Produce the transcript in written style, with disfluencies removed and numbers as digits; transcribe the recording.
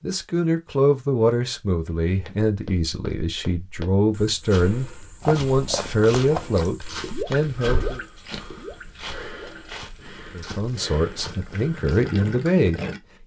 The schooner clove the water smoothly and easily as she drove astern, when once fairly afloat, and held her consorts at anchor in the bay.